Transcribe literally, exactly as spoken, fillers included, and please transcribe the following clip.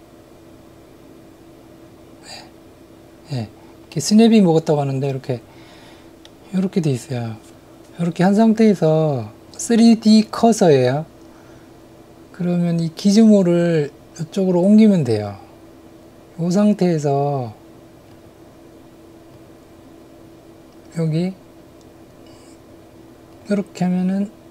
예, 이렇게 스냅이 먹었다고 하는데 이렇게 이렇게 돼 있어요. 이렇게 한 상태에서 쓰리디 커서예요. 그러면 이 기즈모를 이쪽으로 옮기면 돼요. 이 상태에서 여기 이렇게 하면은